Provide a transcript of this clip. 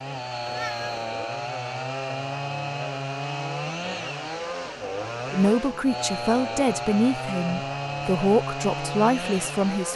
The noble creature fell dead beneath him. The hawk dropped lifeless from his